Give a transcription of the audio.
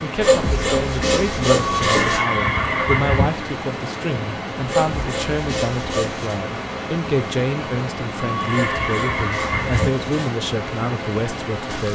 We kept up this game with great relish for over an hour, when my wife took off the string and found that the churn had done its work well. Imp gave Jane, Ernst and Frank leave to go with him, as there was wind in the ship now that the Wests were to stay.